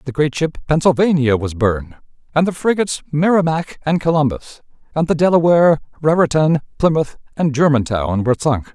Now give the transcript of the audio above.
The great ship Pennsylvania was burned, and the frigates Merrimac and Columbus, and the Delaware, Raritan, Plymouth, and Germantown were sunk.